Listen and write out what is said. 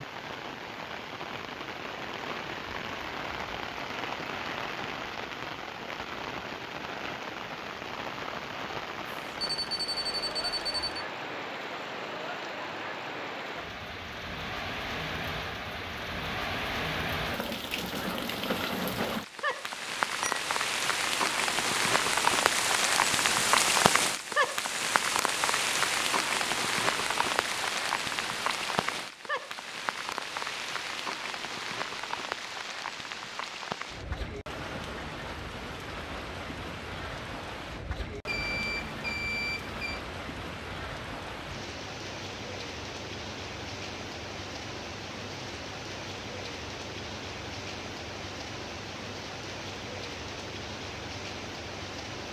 (no speech)